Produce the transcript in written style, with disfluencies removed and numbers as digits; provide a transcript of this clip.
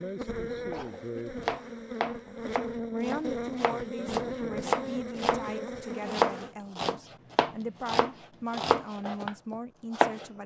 Nice to see you, great. Around the two parties were speedily tied together by the elders, and the party marched on once more in search of